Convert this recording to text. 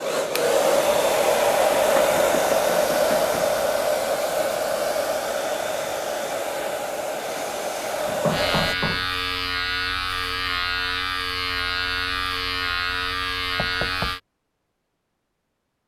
(no speech)